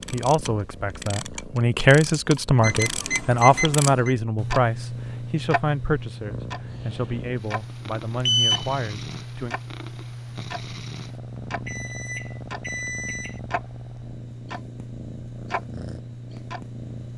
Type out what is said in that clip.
He also expects that, when he carries his goods to market and offers them at a reasonable price, he shall find purchasers, and shall be able, by the money he acquires, to